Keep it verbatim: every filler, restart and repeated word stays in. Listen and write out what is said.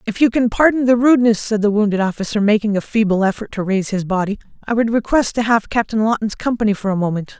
"If you can pardon the rudeness," said the wounded officer, making a feeble effort to raise his body, "I would request to have Captain Lawton's company for a moment."